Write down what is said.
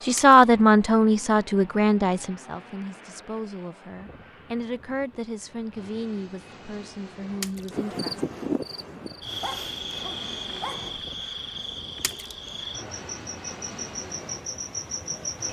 She saw that Montoni sought to aggrandize himself in his disposal of her, and it occurred that his friend Cavigni was the person for whom he was interested.